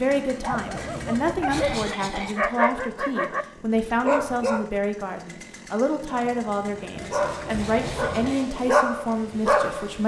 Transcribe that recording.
very good time, and nothing untoward happened until after tea, when they found themselves in the berry garden, a little tired of all their games, and ripe for any enticing form of mischief which might